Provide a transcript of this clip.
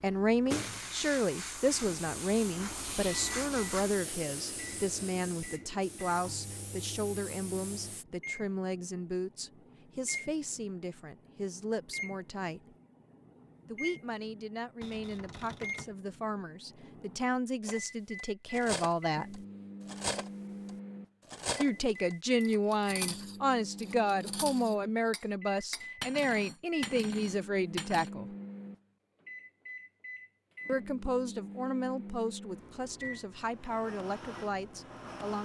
And Ramey? Surely this was not Ramey, but a sterner brother of his, this man with the tight blouse, the shoulder emblems, the trim legs and boots. His face seemed different, his lips more tight. The wheat money did not remain in the pockets of the farmers. The towns existed to take care of all that. You take a genuine, honest-to-God, homo Americanibus, and there ain't anything he's afraid to tackle. They were composed of ornamental posts with clusters of high-powered electric lights along